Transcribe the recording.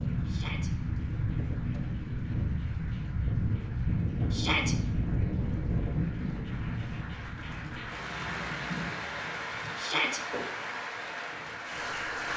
Shit! Shit! Shit!